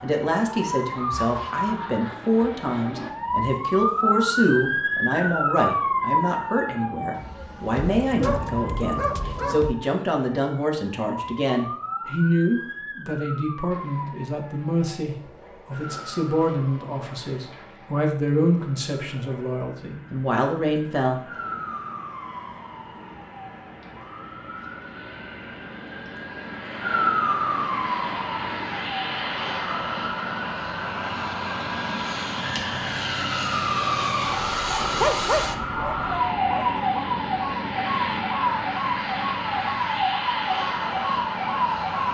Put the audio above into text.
and at last he said to himself, "I have been 4 times and have killed 4 Sioux, and I am all right. I am not hurt anywhere. Why may I not go again?" So he jumped on the dun horse and charged again. He knew that a department is at the mercy of its subordinate officers, who have their own conceptions of loyalty. And while the rain fell,